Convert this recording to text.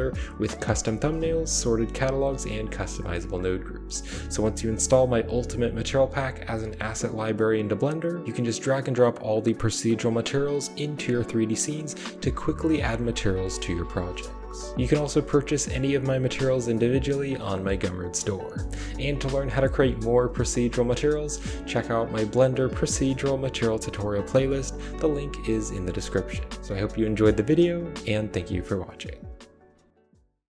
with custom thumbnails, sorted catalogs, and customizable node groups. So once you install my Ultimate Material Pack as an asset library into Blender, you can just drag and drop all the procedural materials into your 3D scenes to quickly add materials to your projects. You can also purchase any of my materials individually on my Gumroad store. And to learn how to create more procedural materials, check out my Blender procedural material tutorial playlist. The link is in the description. So I hope you enjoyed the video, and thank you for watching.